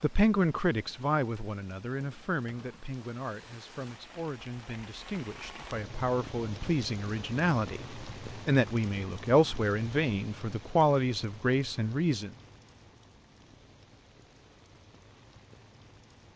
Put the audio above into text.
The Penguin critics vie with one another in affirming that Penguin art has from its origin been distinguished by a powerful and pleasing originality, and that we may look elsewhere in vain for the qualities of grace and reason